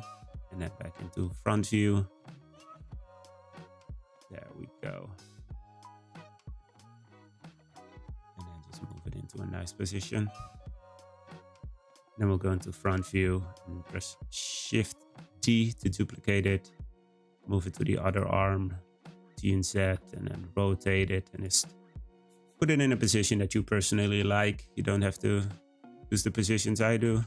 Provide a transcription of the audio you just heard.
and then back into front view. There we go. And then just move it into a nice position. Then we'll go into front view and press Shift T to duplicate it. Move it to the other arm, T and Z, and then rotate it and just put it in a position that you personally like. You don't have to use the positions I do.